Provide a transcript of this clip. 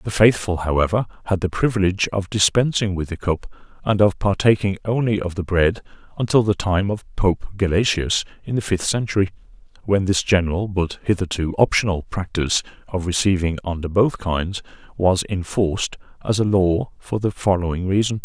The faithful, however, had the privilege of dispensing with the cup and of partaking only of the bread until the time of Pope Gelasius in the 5th century, when this general but hitherto optional practice of receiving under both kinds was enforced as a law for the following reason.